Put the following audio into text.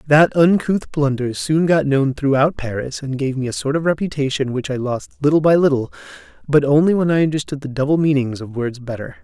That uncouth blunder soon got known throughout Paris and gave me a sort of reputation which I lost little by little, but only when I understood the double meanings of words better.